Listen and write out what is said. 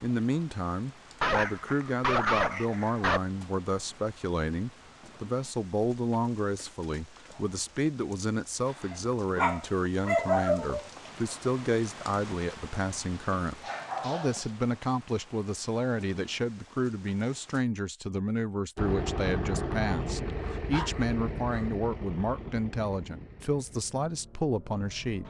In the meantime, while the crew gathered about Bill Marline were thus speculating, the vessel bowled along gracefully, with a speed that was in itself exhilarating to her young commander, who still gazed idly at the passing current. All this had been accomplished with a celerity that showed the crew to be no strangers to the maneuvers through which they had just passed, each man requiring to work with marked intelligence. Feels the slightest pull upon her sheet,